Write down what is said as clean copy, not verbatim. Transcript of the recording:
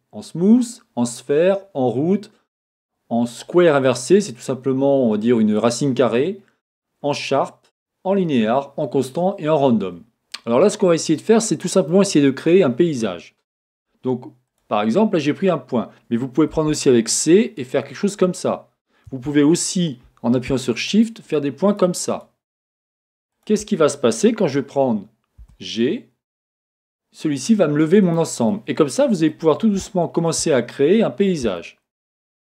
en smooth, en sphère, en root, en square inversé, c'est tout simplement, on va dire, une racine carrée, en sharp, en linéaire, en constant et en random. Alors là, ce qu'on va essayer de faire, c'est tout simplement essayer de créer un paysage. Donc, par exemple, là, j'ai pris un point. Mais vous pouvez prendre aussi avec C et faire quelque chose comme ça. Vous pouvez aussi, en appuyant sur Shift, faire des points comme ça. Qu'est-ce qui va se passer quand je vais prendre G? Celui-ci va me lever mon ensemble. Et comme ça, vous allez pouvoir tout doucement commencer à créer un paysage.